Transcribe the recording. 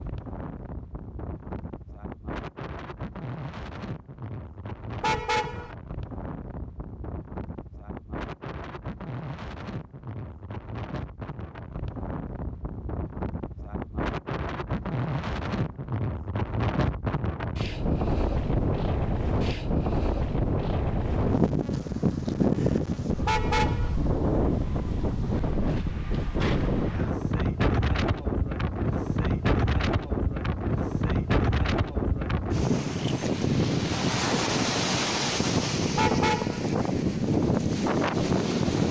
Exactly. Exactly. Exactly.